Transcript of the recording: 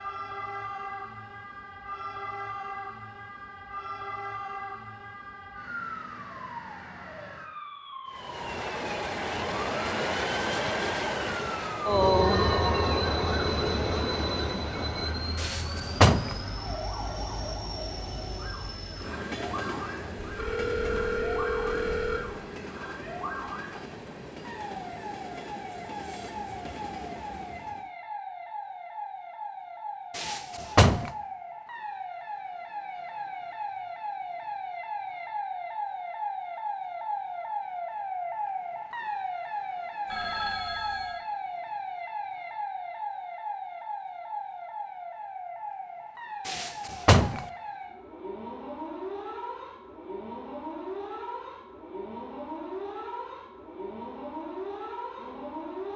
Oo.